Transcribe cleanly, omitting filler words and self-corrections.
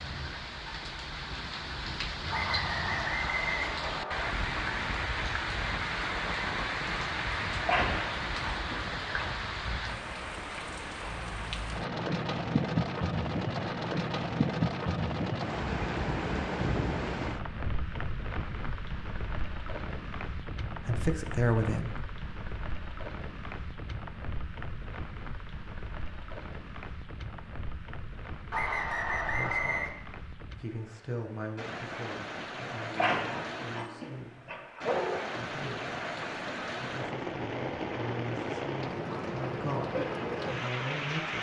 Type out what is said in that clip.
Fix it there within. Keeping still my will control.